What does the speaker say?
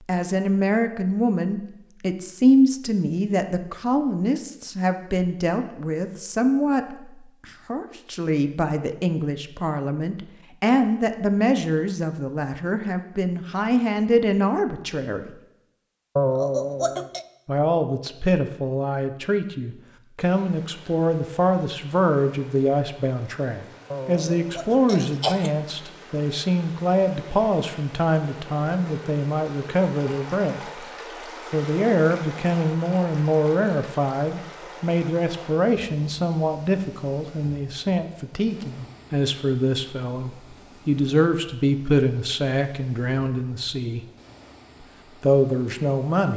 As an American woman, it seems to me that the colonists have been dealt with somewhat harshly by the English Parliament, and that the measures of the latter have been high-handed and arbitrary." "Well, that's pitiful. I entreat you, come and explore the farthest verge of the ice-bound track." As the explorers advanced, they seemed glad to pause from time to time that they might recover their breath, for the air, becoming more and more rarefied, made respiration somewhat difficult and the ascent fatiguing. "As for this fellow, he deserves to be put in a sack and drowned in the sea, though there's no money.